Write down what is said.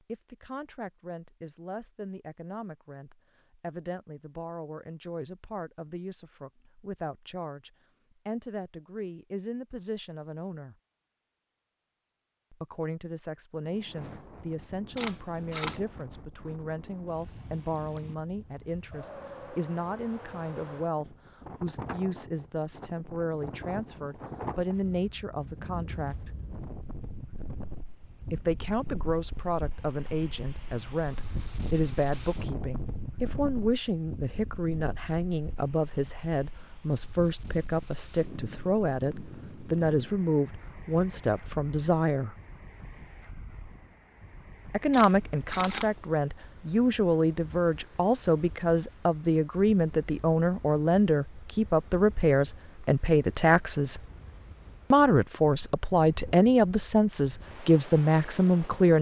If the contract rent is less than the economic rent, evidently the borrower enjoys a part of the usufruct without charge, and to that degree is in the position of an owner. According to this explanation, the essential and primary difference between renting wealth and borrowing money at interest is not in the kind of wealth whose use is thus temporarily transferred, but in the nature of the contract. If they count the gross product of an agent as rent, it is bad bookkeeping. If one wishing the hickory nut hanging above his head must first pick up a stick to throw at it, the nut is removed one step from desire. Economic and contract rent usually diverge also because of the agreement that the owner or lender keep up the repairs and pay the taxes. Moderate force applied to any of the senses gives the maximum clearness